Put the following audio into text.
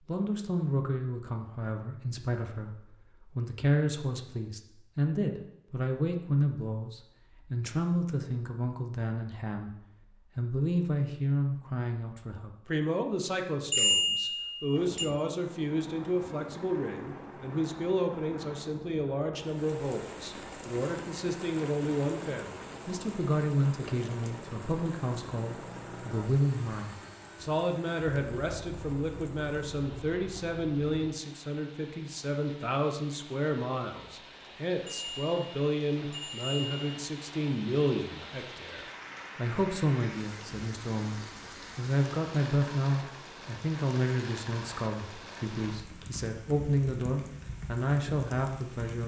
Blunderstone Rookery will come, however, in spite of her, when the carrier's horse pleased, and did, but I wake when it blows, and tremble to think of Uncle Dan and Ham, and believe I hear him crying out for help. Primo, the cyclostomes, whose jaws are fused into a flexible ring, and whose gill openings are simply a large number of holes, in order consisting of only one family. Mr. Peggotty went occasionally to a public house called the Willing Mine. Solid matter had wrested from liquid matter some 37,657,000 square miles, hence 12,916,000,000 hectare. I hope so, my dear, said Mr. Omer. As I've got my breath now, I think I'll measure this next scholar, if you please, he said, opening the door, and I shall have the pleasure